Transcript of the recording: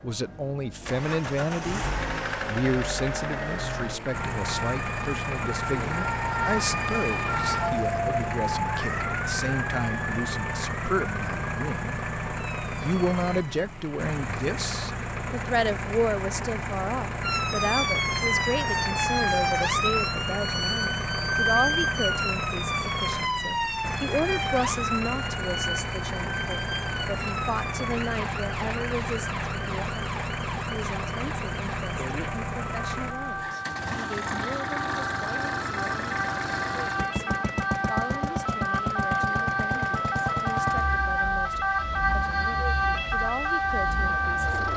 Was it only feminine vanity, mere sensitiveness, respecting a slight personal disfigurement? I suppose, you added, addressing Kit, at the same time producing a superb knotted grin, you will not object to wearing this? The threat of war was still far off, but Albert, who was greatly concerned over the state of the Belgian army, did all he could to increase its efficiency. He ordered Brussels not to resist the German corps, but he fought to the knife wherever resistance would be effective. He was intensely interested in professional arms. He gave more than his gun and zeal in the Belgian forces. Following his training in the regiment of Grenadiers, and instructed by the most ardent leader, did all he could to increase his